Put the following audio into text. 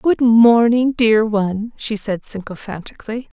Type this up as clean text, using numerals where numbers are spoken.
"Good morning, dear one," she said sycophantically.